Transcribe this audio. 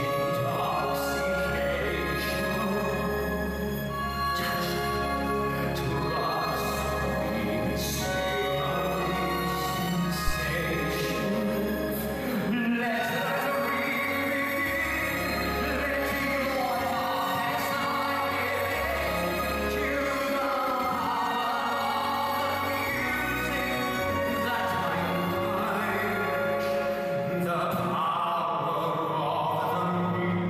(no speech)